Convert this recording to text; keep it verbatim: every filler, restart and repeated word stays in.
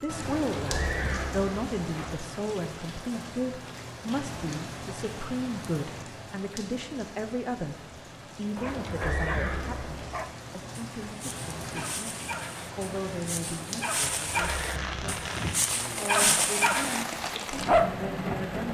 This will, though not indeed the sole and complete good, must be the supreme good, and the condition of every other, even of the desire of happiness, of inconsistent with although there may be much of or in the